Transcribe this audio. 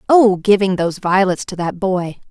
Oh, giving those violets to that boy.